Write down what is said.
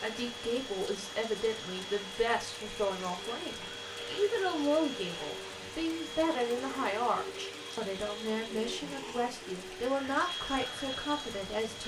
A deep gable is evidently the best for throwing off rain. Even a low gable seems better than a high arch. But on their mission of rescue, they were not quite so confident as to